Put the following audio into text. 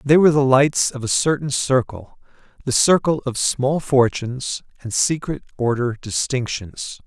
They were the lights of a certain circle, the circle of small fortunes and secret order distinctions.